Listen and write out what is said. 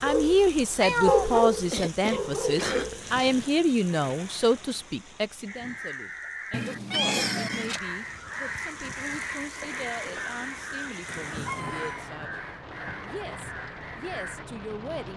I'm here, he said with pauses and emphasis. I am here, you know, so to speak, accidentally. And of course, it may be that some people would consider it unseemly for me to be at such. Yes, to your wedding